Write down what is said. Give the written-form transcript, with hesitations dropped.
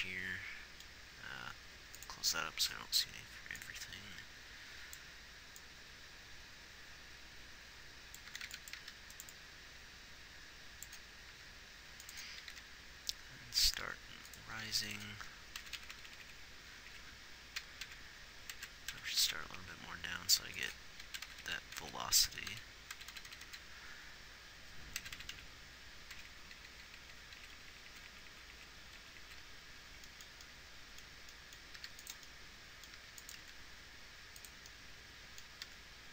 here. Close that up so I don't see everything. And start rising. I should start a little bit more down so I get that velocity.